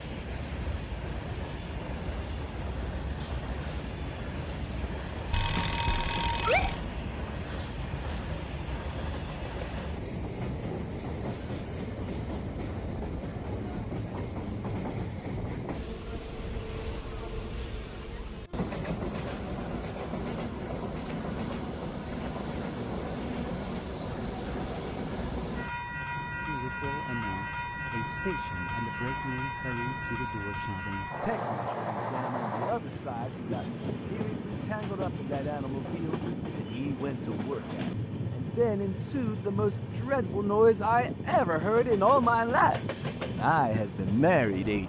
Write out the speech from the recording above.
Station, and the brakeman hurried to the door, shouting, "Take my down on the other side. We got seriously tangled up in that animal deal," and he went to work at it. And then ensued the most dreadful noise I ever heard in all my life. I had been married 8